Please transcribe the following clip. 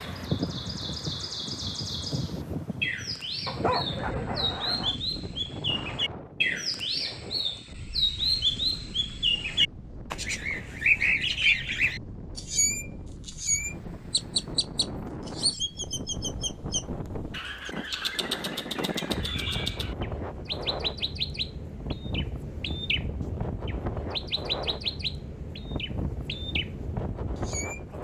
(no speech)